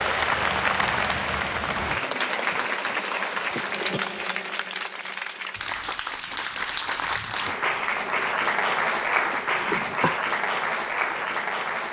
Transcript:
(no speech)